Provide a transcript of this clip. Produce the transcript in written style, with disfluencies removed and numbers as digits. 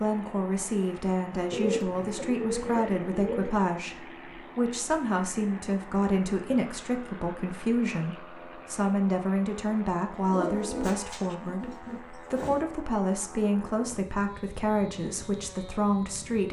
Broncourt received, and, as usual, the street was crowded with equipages, which somehow seemed to have got into inextricable confusion, some endeavoring to turn back while others pressed forward, the court of the palace being closely packed with carriages which the thronged street